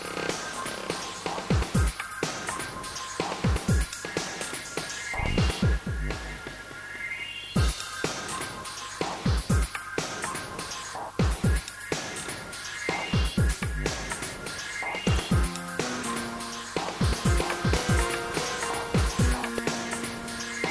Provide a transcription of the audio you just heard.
(no speech)